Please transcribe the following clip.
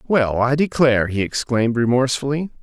"Well, I declare," he exclaimed remorsefully.